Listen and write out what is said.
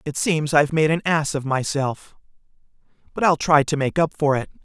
It seems I've made an ass of myself. But I'll try to make up for it.